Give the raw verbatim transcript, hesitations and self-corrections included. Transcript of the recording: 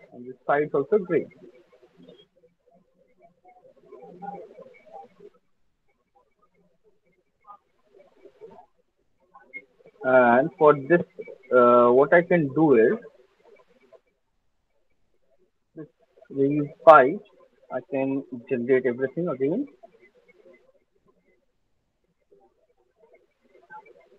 And this side is also green. And for this, uh, what I can do is, these pipes, I can generate everything again.